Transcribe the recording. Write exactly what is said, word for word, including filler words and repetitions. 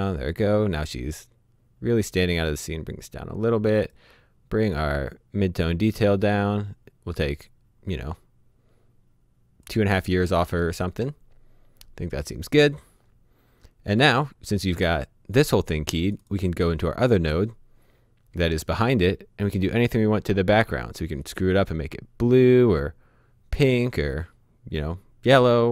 There we go. Now she's really standing out of the scene. Bring this down a little bit. Bring our mid-tone detail down. We'll take, you know, two and a half years off her or something. I think that seems good. And now, since you've got this whole thing keyed, we can go into our other node that is behind it, and we can do anything we want to the background. So we can screw it up and make it blue or pink or, you know, yellow.